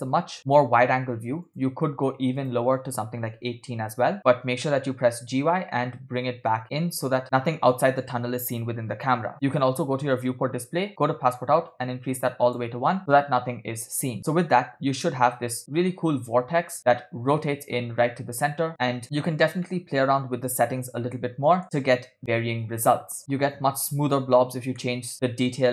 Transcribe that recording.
It's a much more wide angle view. You could go even lower to something like 18 as well, but make sure that you press GY and bring it back in so that nothing outside the tunnel is seen within the camera. You can also go to your viewport display, go to passport out and increase that all the way to 1 so that nothing is seen. So with that, you should have this really cool vortex that rotates in right to the center, and you can definitely play around with the settings a little bit more to get varying results. You get much smoother blobs if you change the detail